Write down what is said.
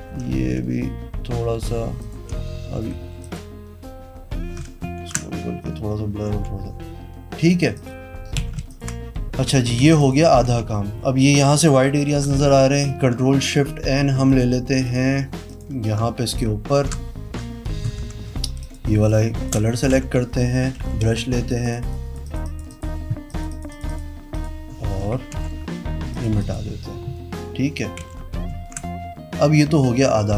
ये भी थोड़ा सा अभी थोड़ा सा ब्लर हो, थोड़ा सा ठीक है। अच्छा जी, ये हो गया आधा काम। अब ये यहाँ से वाइट एरियाज नज़र आ रहे हैं, कंट्रोल शिफ्ट एन हम ले लेते हैं यहाँ पे, इसके ऊपर ये वाला कलर सेलेक्ट करते हैं, ब्रश लेते हैं और ये मिटा देते हैं। ठीक है, अब ये तो हो गया आधा